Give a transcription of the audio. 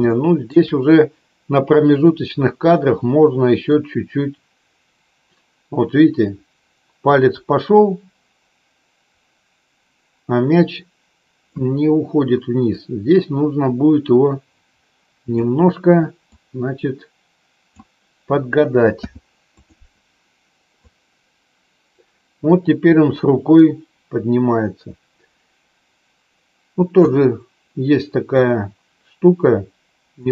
Ну, здесь уже на промежуточных кадрах можно еще чуть-чуть. Вот видите, палец пошел, а мяч не уходит вниз. Здесь нужно будет его немножко, значит, подгадать. Вот теперь он с рукой поднимается. Вот тоже есть такая штука.